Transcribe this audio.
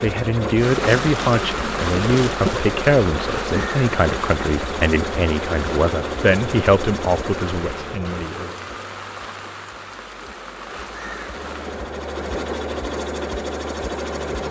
They had endured every hardship, and they knew how to take care of themselves in any kind of country and in any kind of weather. Then he helped him off with his wet and muddy robe.